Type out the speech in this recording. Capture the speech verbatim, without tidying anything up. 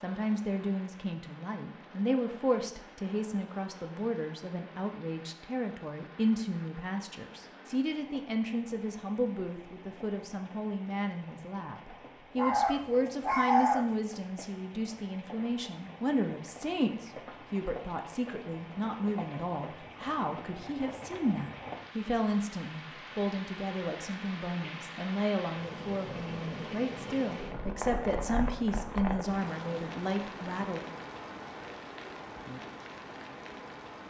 Sometimes their doings came to light, and they were forced to hasten across the borders of an outraged territory into new pastures. Seated at the entrance of his humble booth with the foot of some holy man in his lap, he would speak words of kindness and wisdom as he reduced the inflammation. "Wonder of saints!" Hubert thought secretly, not moving at all. How could he have seen that? He fell instantly, folding together like something boneless, and lay along the floor for a moment quite still, except that some piece in his armor made a light rattle.